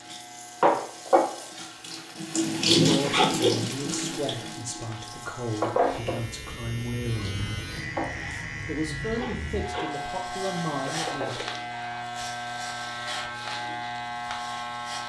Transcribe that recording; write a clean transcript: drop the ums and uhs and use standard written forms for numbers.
Sweat in spite of the cold began to climb wearily. It was firmly fixed in the popular mind that